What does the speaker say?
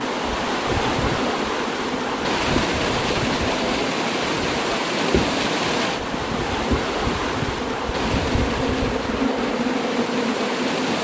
(no speech)